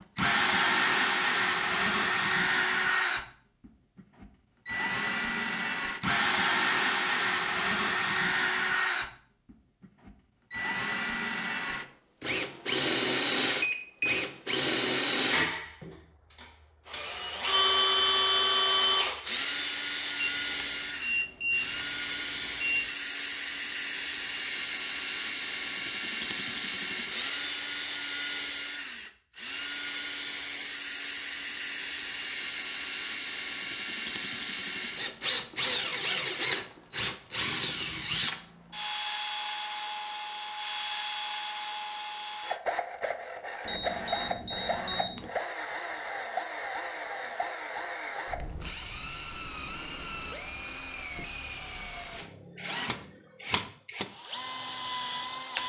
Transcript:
(no speech)